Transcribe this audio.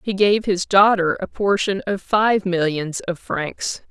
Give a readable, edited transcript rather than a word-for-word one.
he gave his daughter a portion of 5 millions of francs.